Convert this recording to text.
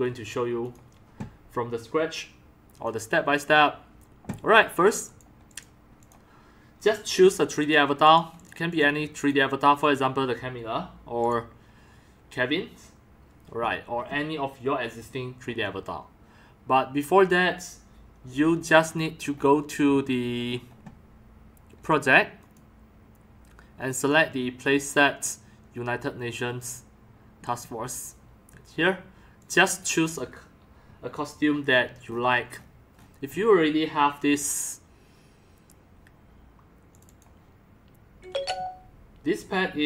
going to show you from the scratch or the step-by-step. Alright, first, just choose a 3D avatar. It can be any 3D avatar, for example, the Camilla or Kevin, alright, or any of your existing 3D avatar. But before that, you just need to go to the project and select the Playset United Nations Task Force. Here, just choose a costume that you like. If you already have this pet